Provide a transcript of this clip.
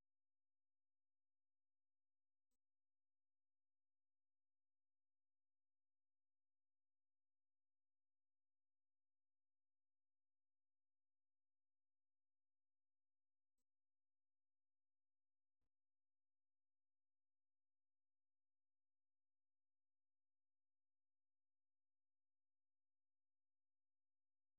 (no speech)